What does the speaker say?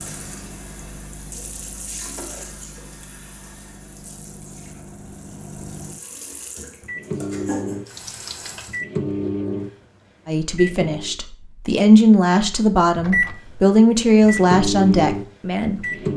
To be finished. The engine lashed to the bottom, building materials lashed on deck. Man,